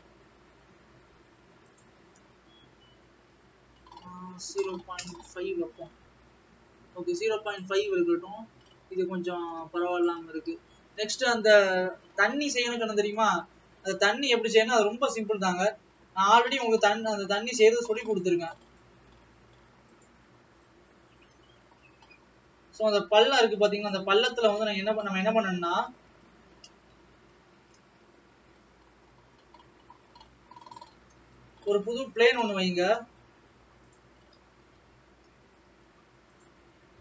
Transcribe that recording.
0.5 வைப்போம். ஓகே 0.5 இருக்கட்டும். இது கொஞ்சம் பரவாயில்லாம இருக்கு. நெக்ஸ்ட் அந்த தண்ணி செய்யணும் தெரியுமா? அந்த தண்ணி எப்படி செய்யணும் அது ரொம்ப சிம்பிள் தாங்க. நான் ஆல்ரெடி உங்களுக்கு அந்த தண்ணி செய்யறது சொல்லி கொடுத்துருக்கேன். ஸோ அந்த பள்ளம் இருக்கு பாத்தீங்கன்னா, அந்த பள்ளத்துல வந்து நம்ம என்ன பண்ணணும்னா ஒரு புது பிளேன் ஒண்ணு வைங்க.